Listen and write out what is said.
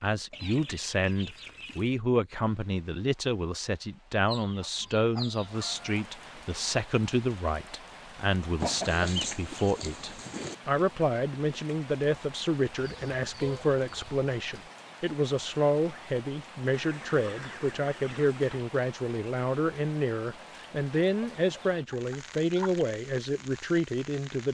As you descend, we who accompany the litter will set it down on the stones of the street, the second to the right, and will stand before it." I replied, mentioning the death of Sir Richard and asking for an explanation. It was a slow, heavy, measured tread, which I could hear getting gradually louder and nearer, and then as gradually fading away as it retreated into the